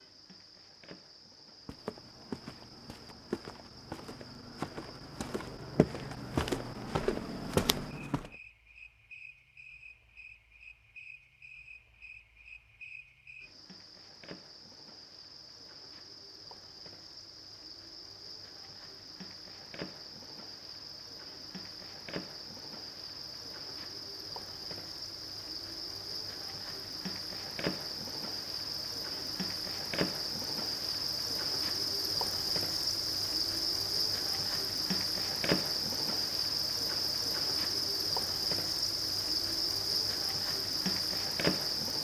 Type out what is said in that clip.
(no speech)